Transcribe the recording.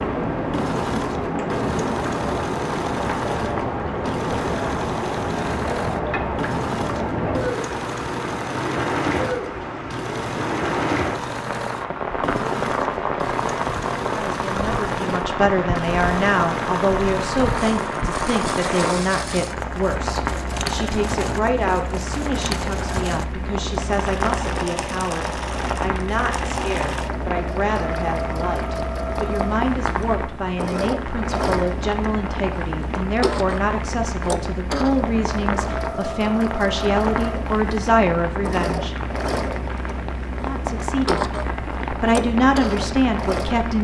Better than they are now, although we are so thankful to think that they will not get worse. She takes it right out as soon as she tucks me up because she says I mustn't be a coward. I'm not scared, but I'd rather have light. But your mind is warped by an innate principle of general integrity and therefore not accessible to the cool reasonings of family partiality or a desire of revenge. Not succeeded. But I do not understand what Captain